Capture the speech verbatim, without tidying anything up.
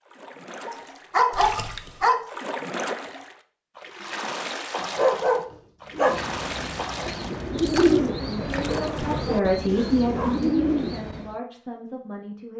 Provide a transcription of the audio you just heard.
Prosperity. He had contributed large sums of money to